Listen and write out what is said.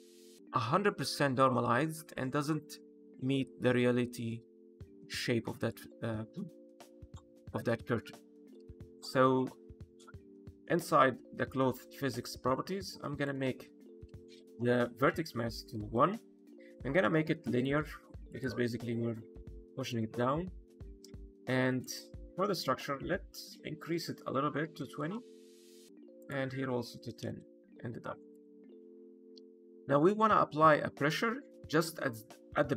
100% normalized and doesn't meet the reality shape of that curtain. So inside the cloth physics properties, I'm gonna make the vertex mass to 1. I'm gonna make it linear because basically we're pushing it down. And for the structure, let's increase it a little bit to 20, and here also to 10. Ended up. Now we want to apply a pressure just at the